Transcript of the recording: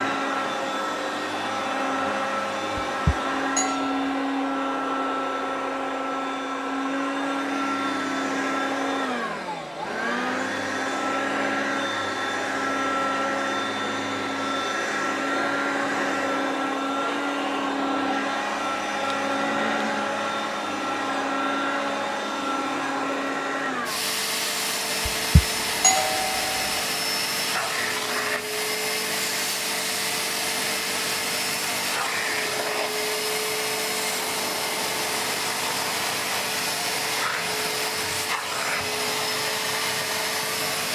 (no speech)